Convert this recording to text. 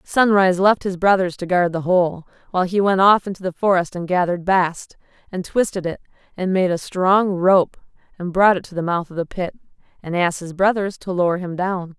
Sunrise left his brothers to guard the hole, while he went off into the forest and gathered bast, and twisted it, and made a strong rope, and brought it to the mouth of the pit, and asked his brothers to lower him down.